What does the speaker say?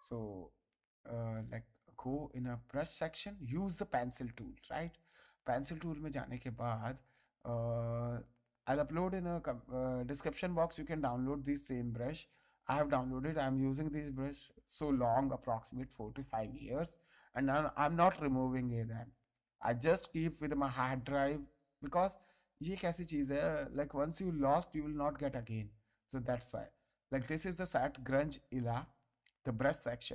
So like go in a brush section, use the pencil tool, right? Pencil tool में जाने के बाद I'll upload in a description box. You can download this same brush. I have downloaded. I'm using this brush so long, approximate 4 to 5 years, and I'm not removing them. I just keep with my hard drive because ये कैसी चीज़ है, like once you lost, you will not get again. So that's why. Like this is the set grunge ila, the brush